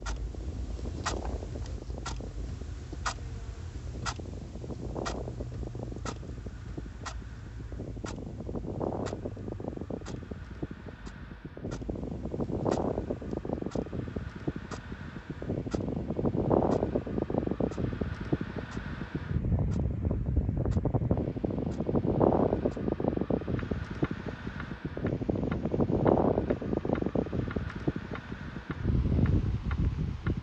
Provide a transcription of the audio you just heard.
(no speech)